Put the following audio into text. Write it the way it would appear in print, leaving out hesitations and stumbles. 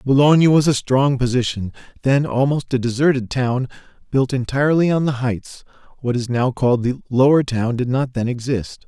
Boulogne was a strong position, then almost a deserted town, built entirely on the heights. What is now called the Lower Town did not then exist.